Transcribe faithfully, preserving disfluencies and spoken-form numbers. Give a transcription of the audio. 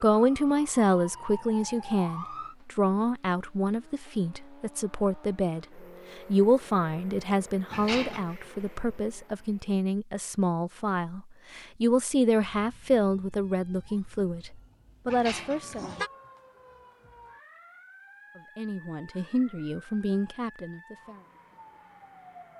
Go into my cell as quickly as you can. Draw out one of the feet that support the bed. You will find it has been hollowed out for the purpose of containing a small phial. You will see they're half filled with a red-looking fluid. But let us first say of anyone to hinder you from being captain of the Pharaoh.